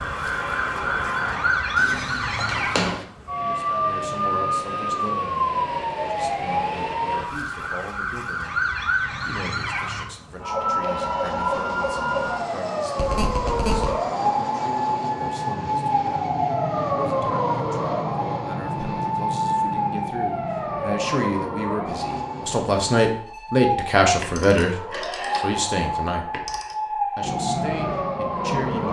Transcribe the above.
I assure you that we were busy. Stopped last night, late to cash up for Vedder, so he's staying tonight. I shall stay in Cherry